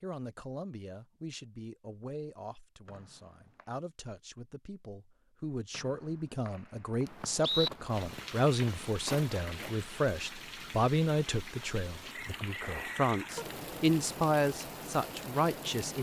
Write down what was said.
Here on the Columbia, we should be away off to one side, out of touch with the people who would shortly become a great separate colony. Rousing before sundown, refreshed, Bobby and I took the trail with Muko. France inspires such righteous